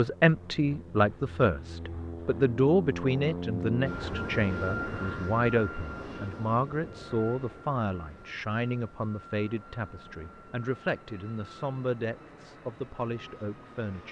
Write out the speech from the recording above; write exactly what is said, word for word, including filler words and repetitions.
was empty like the first, but the door between it and the next chamber was wide open, and Margaret saw the firelight shining upon the faded tapestry and reflected in the sombre depths of the polished oak furniture.